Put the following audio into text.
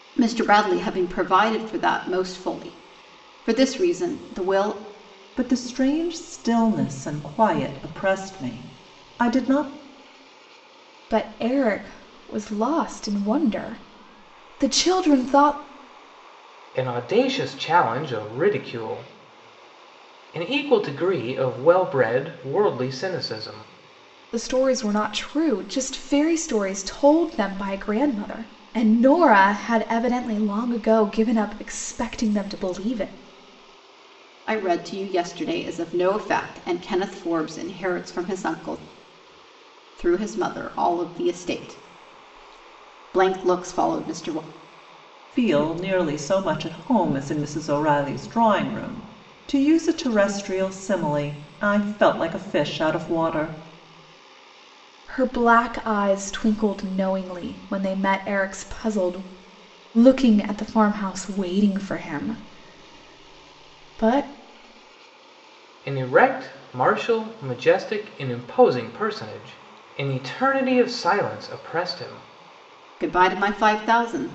Mr. Bradley having provided for that most fully. For this reason, the will... But the strange stillness and quiet oppressed me. I did not... But Eric was lost in wonder. The children thought... An audacious challenge of ridicule. An equal degree of well-bred, worldly cynicism. The stories were not true, just fairy stories told them by a grandmother. And Nora had evidently long ago given up expecting them to believe it. I read to you yesterday is of no effect, and Kenneth Forbes inherits from his uncle, through his mother, all of the estate. Blank looks followed Mr. Watson. Feel nearly so much at home as in Mrs. O'Reilly's drawing room. To use a terrestrial simile, I felt like a fish out of water. Her black eyes twinkled knowingly when they met Eric's puzzled, looking at the farmhouse waiting for him. But... An erect, martial, majestic, and imposing personage. An eternity of silence oppressed him. Goodbye to my 5,000.